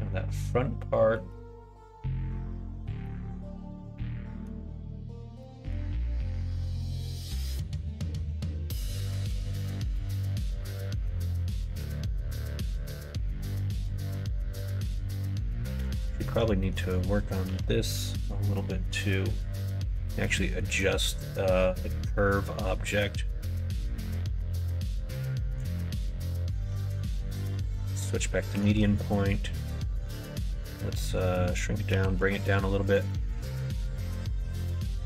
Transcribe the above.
And that front part. You probably need to work on this a little bit too. Actually adjust the curve object. Switch back to median point. Let's shrink it down, bring it down a little bit.